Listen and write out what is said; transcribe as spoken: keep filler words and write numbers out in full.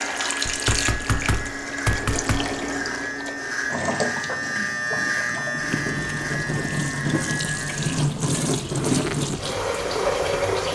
(no speech)